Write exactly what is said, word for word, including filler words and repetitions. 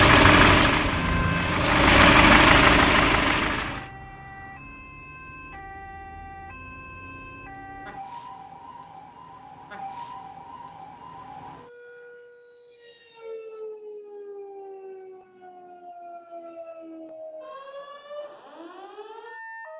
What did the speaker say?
(no speech)